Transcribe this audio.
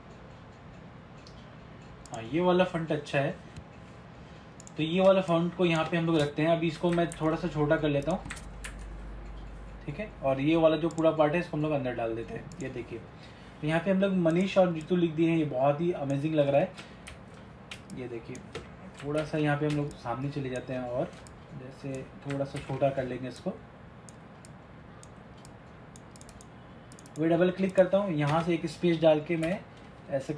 हाँ ये वाला फॉन्ट अच्छा है, तो ये वाला फॉन्ट को यहाँ पे हम लोग रखते हैं। अभी इसको मैं थोड़ा सा छोटा कर लेता हूँ, ठीक है। और ये वाला जो पूरा पार्ट है इसको हम लोग अंदर डाल देते हैं। ये देखिए, तो यहाँ पे हम लोग मनीष और जीतू लिख दिए हैं, ये बहुत ही अमेजिंग लग रहा है। ये देखिए, थोड़ा सा यहाँ पे हम लोग सामने चले जाते हैं और जैसे थोड़ा सा छोटा कर लेंगे इसको। वही डबल क्लिक करता हूँ, यहाँ से एक स्पेस डाल के मैं ऐसे